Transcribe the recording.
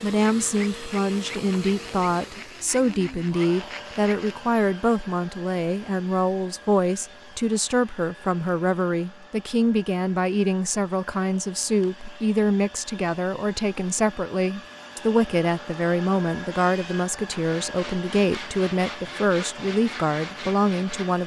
Madame seemed plunged in deep thought, so deep indeed that it required both Montalais and Raoul's voice to disturb her from her reverie. The king began by eating several kinds of soup, either mixed together or taken separately. The wicket at the very moment the guard of the musketeers opened the gate to admit the first relief guard belonging to one of